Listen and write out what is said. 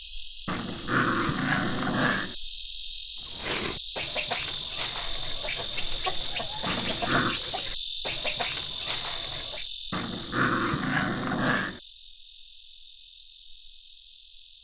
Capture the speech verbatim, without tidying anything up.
(no speech)